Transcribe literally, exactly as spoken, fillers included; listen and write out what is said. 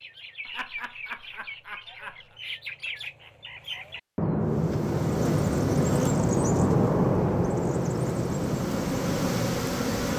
(no speech)